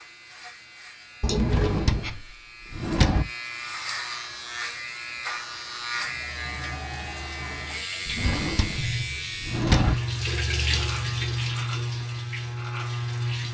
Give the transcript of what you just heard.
(no speech)